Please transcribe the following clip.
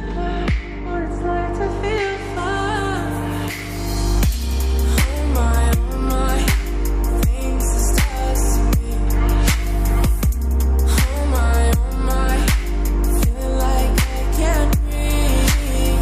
(no speech)